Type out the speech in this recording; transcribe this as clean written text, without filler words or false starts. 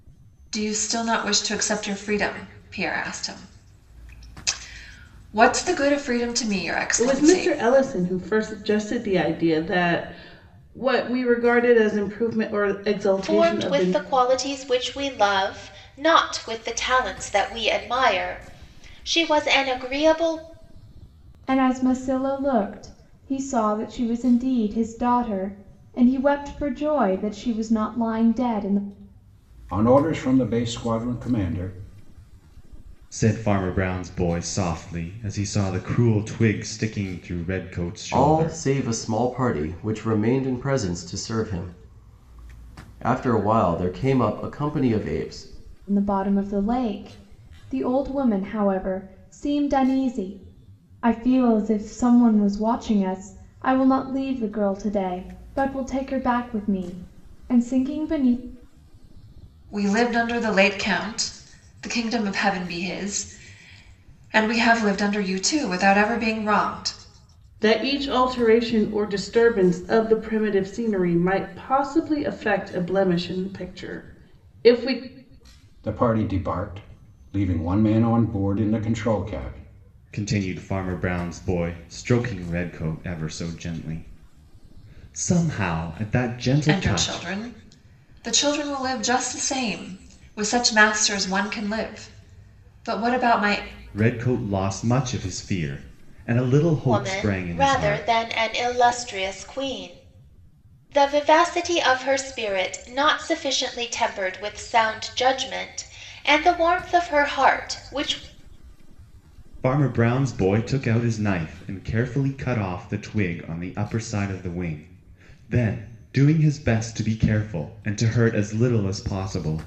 "Do you still not wish to accept your freedom?" Pierre asked him. "What's the good of freedom to me, Your Excellency?" It was Mr. Ellison who first suggested the idea that what we regarded as improvement or exaltation formed with the qualities which we love, not with the talents that we admire. She was an agreeable... And as Masilla looked, he saw that she was indeed his daughter, and he wept for joy that she was not lying dead in the... "On orders from the base squadron commander," said Farmer Brown's boy softly, as he saw the cruel twig sticking through Redcoat's shoulder. All save a small party, which remained in presence to serve him. After a while there came up a company of apes. In the bottom of the lake. The old woman, however, seemed uneasy. "I feel as if someone was watching us. I will not leave the girl today, but will take her back with me." And sinking beneath... "We lived under the late Count, the kingdom of heaven be his, and we have lived under you too, without ever being wronged." That each alteration or disturbance of the primitive scenery might possibly affect a blemish in the picture. The party debarked, leaving one man on board in the control cabin, continued Farmer Brown's boy, stroking Redcoat ever so gently. Somehow, at that gentle touch... "And your children? The children will live just the same. With such masters one can live. But what about my..." Redcoat lost much of his fear, and a little hope sprang in his heart. Rather than an illustrious queen. The vivacity of her spirit not sufficiently tempered with sound judgment, and the warmth of her heart, which... Farmer Brown's boy took out his knife and carefully cut off the twig on the upper side of the wing. Then, doing his best to be careful and to hurt as little as possible,